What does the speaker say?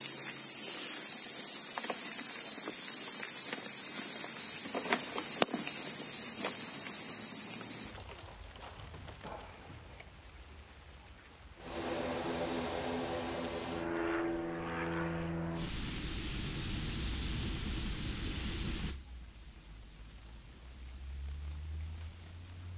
(no speech)